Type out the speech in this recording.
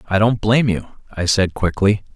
I don't blame you, I said quickly.